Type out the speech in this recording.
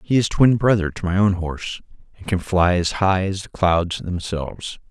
He is twin brother to my own horse, and can fly as high as the clouds themselves.